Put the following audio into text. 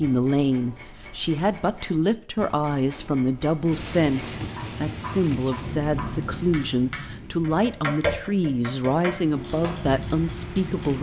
in the lane, she had but to lift her eyes from the double fence, that symbol of sad seclusion, to light on the trees rising above that unspeakable